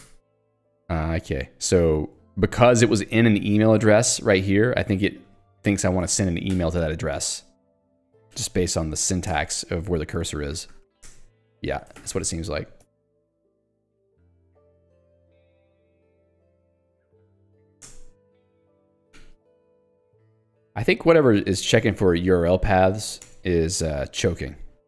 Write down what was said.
Okay, so because it was in an email address right here, I think it thinks I want to send an email to that address, just based on the syntax of where the cursor is. Yeah, that's what it seems like. I think whatever is checking for URL paths is choking.